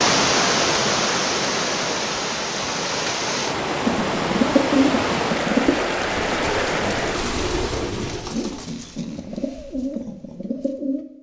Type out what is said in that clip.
(no speech)